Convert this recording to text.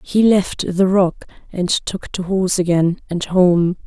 He left the rock and took to horse again and home.